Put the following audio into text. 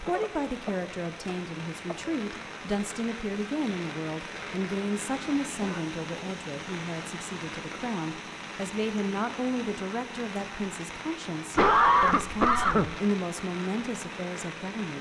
Supported by the character obtained in his retreat, Dunstan appeared again in the world and gained such an ascendant over Edred, who had succeeded to the crown, as made him not only the director of that prince's conscience, but his counselor in the most momentous affairs of government.